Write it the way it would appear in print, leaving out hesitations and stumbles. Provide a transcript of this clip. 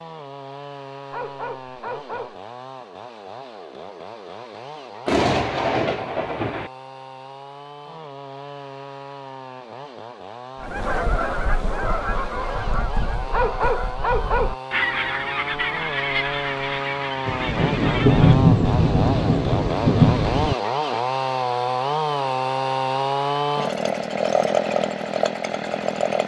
(no speech)